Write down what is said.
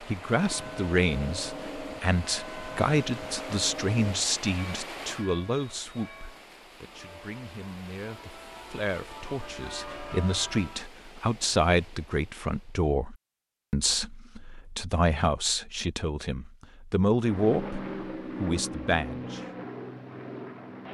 He grasped the reins and guided the strange steed to a low swoop that should bring him near the flare of torches in the street outside the great front door. "To thy house," she told him, "the Mouldiwarp, who is the badge."